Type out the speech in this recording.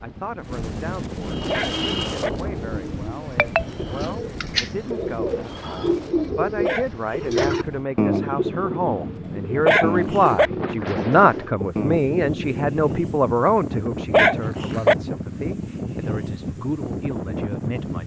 I thought of running down for it, but it didn't get away very well, and, well, it didn't go. But I did write and ask her to make this house her home, and here is her reply. She would not come with me, and she had no people of her own to whom she could turn for love and sympathy. There it is good or ill that you have met my